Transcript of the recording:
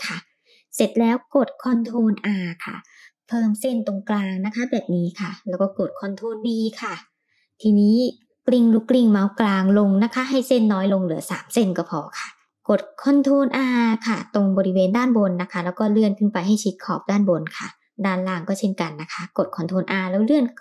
ค่ะเสร็จแล้วกด Ctrl R ค่ะเพิ่มเส้นตรงกลางนะคะแบบนี้ค่ะแล้วก็กด Ctrl V ค่ะทีนี้กลิ้งลูกกลิ้งเมาส์กลางลงนะคะให้เส้นน้อยลงเหลือ3เส้นก็พอค่ะกด Ctrl R ค่ะตรงบริเวณด้านบนนะคะแล้วก็เลื่อนขึ้นไปให้ชิดขอบด้านบนค่ะด้านล่างก็เช่นกันนะคะกด Ctrl R แล้วเลื่อน